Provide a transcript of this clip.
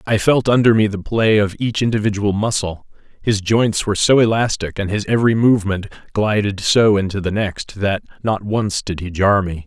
I felt under me the play of each individual muscle. His joints were so elastic, and his every movement glided so into the next, that not once did he jar me.